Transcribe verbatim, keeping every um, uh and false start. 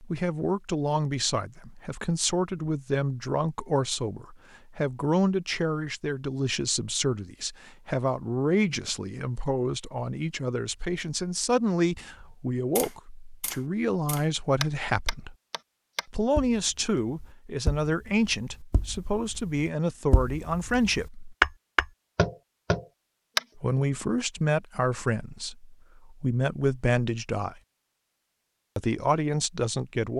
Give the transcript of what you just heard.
We have worked along beside them, have consorted with them drunk or sober, have grown to cherish their delicious absurdities, have outrageously imposed on each other's patience, and suddenly we awoke to realize what had happened. Polonius, too, is another ancient, supposed to be an authority on friendship. When we first met our friends, we met with bandaged eye. But the audience doesn't get